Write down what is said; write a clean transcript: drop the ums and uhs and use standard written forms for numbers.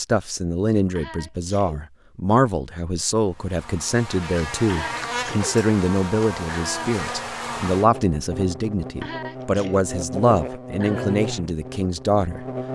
stuffs in the linen draper's bazaar, marveled how his soul could have consented thereto, considering the nobility of his spirit and the loftiness of his dignity. But it was his love and inclination to the king's daughter